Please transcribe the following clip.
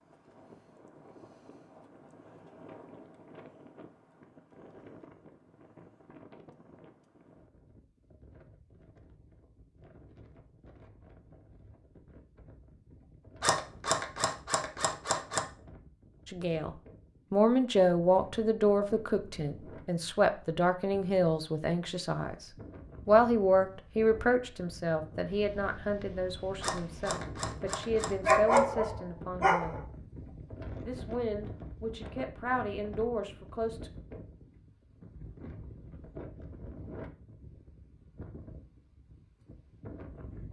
Gale. Mormon Joe walked to the door of the cook tent and swept the darkening hills with anxious eyes. While he worked, he reproached himself that he had not hunted those horses himself, but she had been so insistent upon going. This wind, which had kept Prouty indoors for close to